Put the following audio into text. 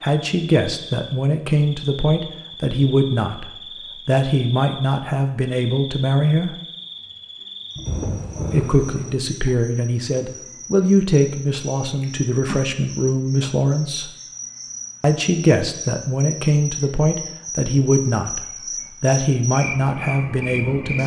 Had she guessed that when it came to the point that he would not, that he might not have been able to marry her? It quickly disappeared, and he said, "Will you take Miss Lawson to the refreshment room, Miss Lawrence?" Had she guessed that when it came to the point that he would not, that he might not have been able to marry